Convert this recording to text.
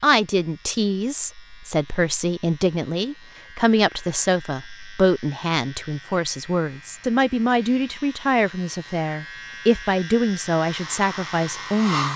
"I didn't tease," said Percy indignantly, coming up to the sofa, boat in hand, to enforce his words. "It might be my duty to retire from this affair, if by doing so I should sacrifice only